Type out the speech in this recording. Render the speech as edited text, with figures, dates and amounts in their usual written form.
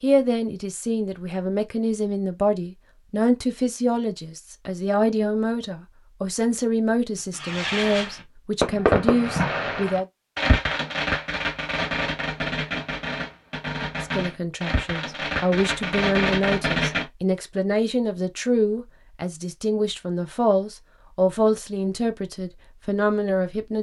Here then it is seen that we have a mechanism in the body known to physiologists as the ideomotor or sensory motor system of nerves, which can produce, without muscular contractions, I wish to bring under notice, in explanation of the true, as distinguished from the false, or falsely interpreted, phenomena of hypnotism